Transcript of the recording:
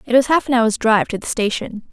It was half an hour's drive to the station.